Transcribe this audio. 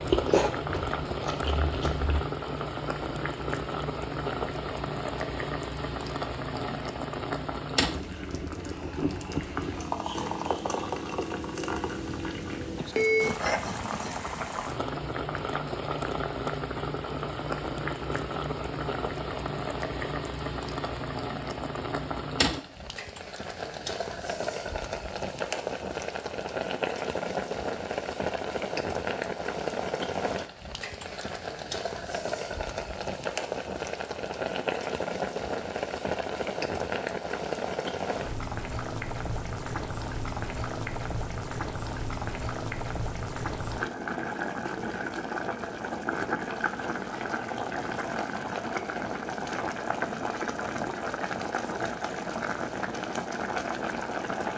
(no speech)